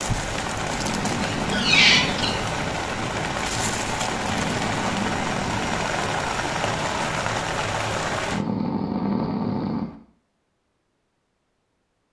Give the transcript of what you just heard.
(no speech)